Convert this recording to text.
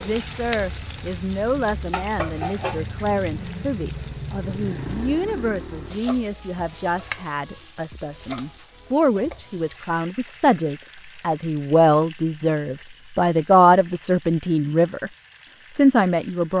This, sir, is no less a man than Mr. Clarence Hervey, of whose universal genius you have just had a specimen, for which he was crowned with sedges, as he well deserved, by the god of the Serpentine River, since I met you abroad.